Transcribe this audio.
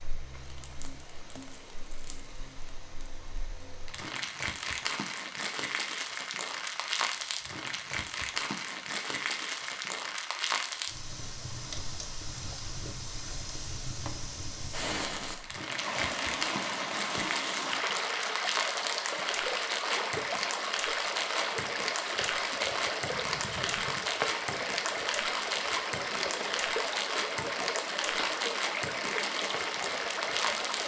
(no speech)